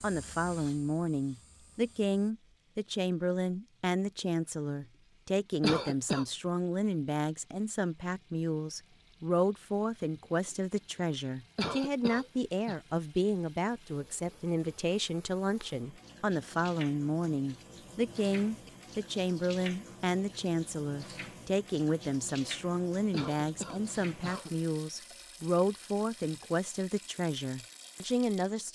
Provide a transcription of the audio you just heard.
On the following morning, the king, the chamberlain, and the chancellor, taking with them some strong linen bags and some pack mules, rode forth in quest of the treasure. She had not the air of being about to accept an invitation to luncheon. On the following morning, the king, the chamberlain, and the chancellor, taking with them some strong linen bags and some pack mules, rode forth in quest of the treasure. Another